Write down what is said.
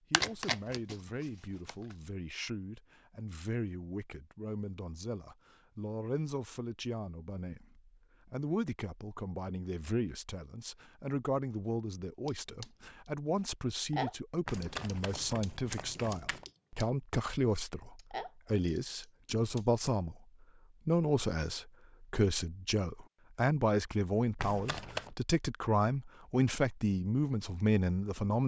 He also married a very beautiful, very shrewd, and very wicked Roman donzella, Lorenzo Feliciano by name. And the worthy couple, combining their various talents and regarding the world as their oyster, at once proceeded to open it in the most scientific style. Count Cagliostro, alias Joseph Balsamo, known also as Cursed Joe, and by his clairvoyant powers detected crime, or in fact the movements of men and the phenomena